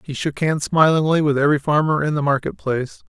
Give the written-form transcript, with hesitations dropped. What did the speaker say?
He shook hands smilingly with every farmer in the marketplace.